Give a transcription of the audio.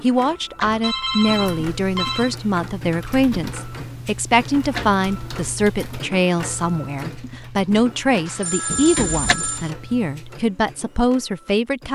He watched Ida narrowly during the first month of their acquaintance, expecting to find the serpent trail somewhere, but no trace of the evil one that appeared. Could but suppose her favorite